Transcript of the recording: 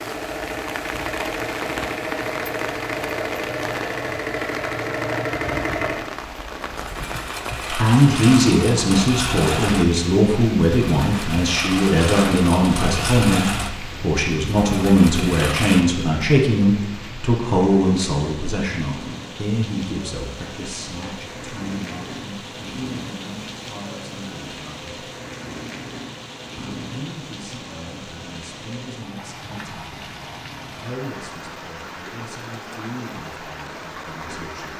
And he's here as Mrs. Hawthorne, his lawful wedded wife, as she would ever under non-pressed upon, for she was not a woman to wear chains without shaking them, took whole and sole possession of them. Here he gives her practice